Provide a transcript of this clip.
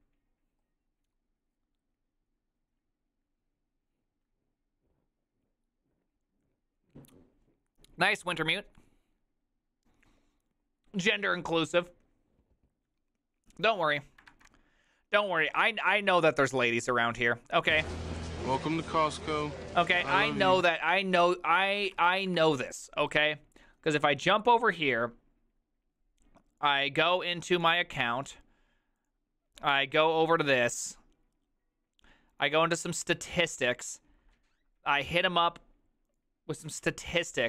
Nice, Wintermute. Gender inclusive. Don't worry. Don't worry. I know that there's ladies around here. Okay. Welcome to Costco. Okay, I know that. I know this, okay? Because if I jump over here, I go into my account, I go over to this, I go into some statistics, I hit them up with some statistics.